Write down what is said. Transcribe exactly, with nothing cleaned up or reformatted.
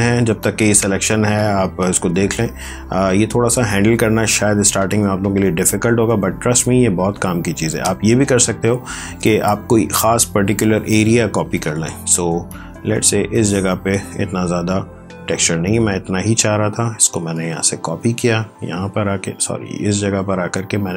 हैं जब तक कि सिलेक्शन है, आप इसको देख लें। आ, ये थोड़ा सा हैंडल करना शायद स्टार्टिंग में आप लोगों के लिए डिफ़िकल्ट होगा, बट ट्रस्ट मी ये बहुत काम की चीज़ है। आप ये भी कर सकते हो कि आप कोई ख़ास पर्टिकुलर एरिया कॉपी कर लें। सो लेट्स से इस जगह पे इतना ज़्यादा टेक्सचर नहीं, मैं इतना ही चाह रहा था, इसको मैंने यहाँ से कॉपी किया, यहाँ पर आके सॉरी इस जगह पर आकर के मैंने